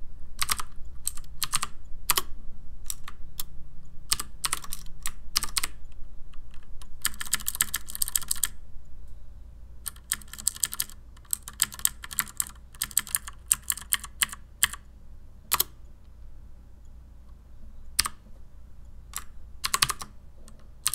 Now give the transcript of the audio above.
(no speech)